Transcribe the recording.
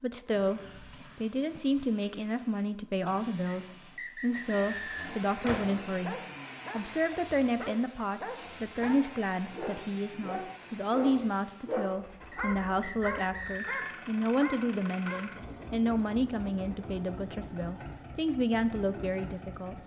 But still, they didn't seem to make enough money to pay all the bills, and still, the doctor wouldn't hurry. Observe the turnip in the pot. The tern is glad that he is not, with all these mouths to fill, and the house to look after, and no one to do the mending, and no money coming in to pay the butcher's bill. Things began to look very difficult.